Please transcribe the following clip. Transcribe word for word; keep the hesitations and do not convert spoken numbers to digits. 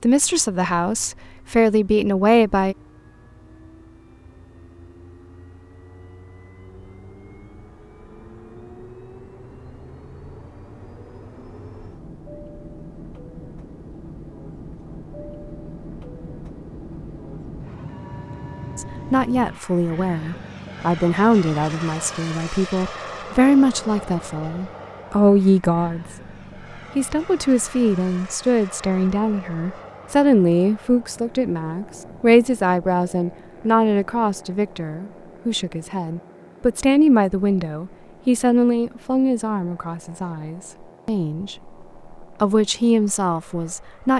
The mistress of the house, fairly beaten away by not yet fully aware. I've been hounded out of my sphere by people very much like that fellow. Oh, ye gods. He stumbled to his feet and stood staring down at her. Suddenly, Fuchs looked at Max, raised his eyebrows, and nodded across to Victor, who shook his head. But standing by the window, he suddenly flung his arm across his eyes. Change, of which he himself was not